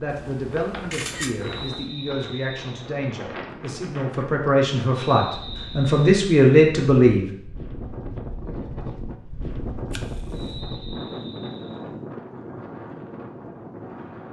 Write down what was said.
that the development of fear is the ego's reaction to danger, the signal for preparation for flight, and from this we are led to believe